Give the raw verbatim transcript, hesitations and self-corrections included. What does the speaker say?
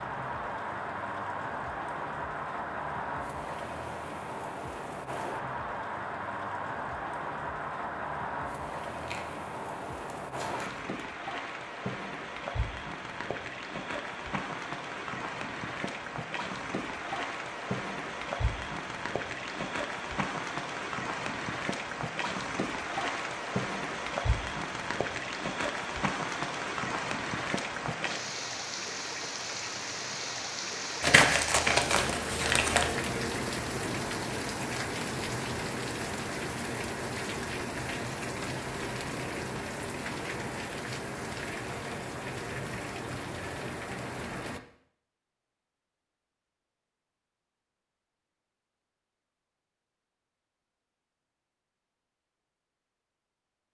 (no speech)